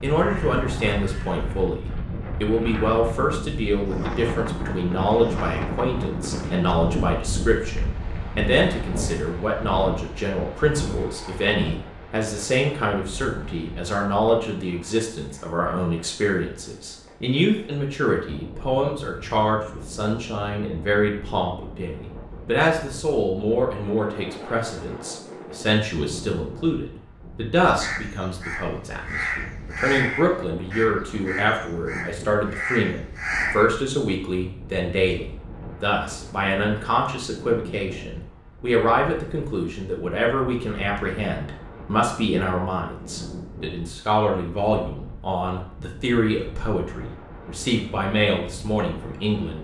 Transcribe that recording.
In order to understand this point fully, it will be well first to deal with the difference between knowledge by acquaintance and knowledge by description, and then to consider what knowledge of general principles, if any, has the same kind of certainty as our knowledge of the existence of our own experiences. In youth and maturity, poems are charged with sunshine and varied pomp of day. But as the soul more and more takes precedence, the sensuous still included, the dusk becomes the poet's atmosphere. Returning to Brooklyn a year or two afterward, I started the Freeman, first as a weekly, then daily. Thus, by an unconscious equivocation, we arrive at the conclusion that whatever we can apprehend must be in our minds, that in scholarly volume on The Theory of Poetry, received by mail this morning from England,